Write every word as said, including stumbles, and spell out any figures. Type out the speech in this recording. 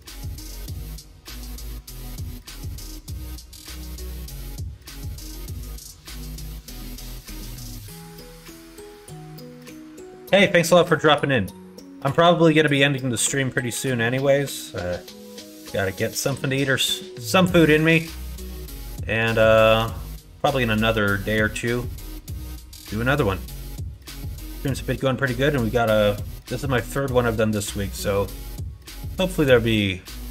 Hey, thanks a lot for dropping in. I'm probably going to be ending the stream pretty soon anyways. Uh, gotta get something to eat or s some food in me. And uh, probably in another day or two, do another one. Stream's been going pretty good, and we got a... This is my third one I've done this week, so hopefully there'll be